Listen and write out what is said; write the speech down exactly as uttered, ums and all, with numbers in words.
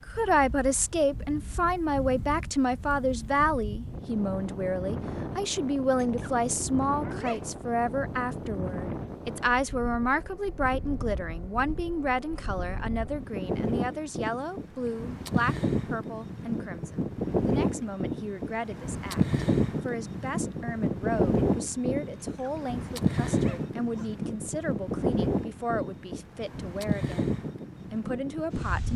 Could I but escape and find my way back to my father's valley, he moaned wearily, I should be willing to fly small kites forever afterward. Its eyes were remarkably bright and glittering, one being red in color, another green, and the others yellow, blue, black, purple, and crimson. The next moment he regretted this act, for his best ermine robe it was smeared its whole length with custard and would need considerable cleaning before it would be fit to wear again, and put into a pot to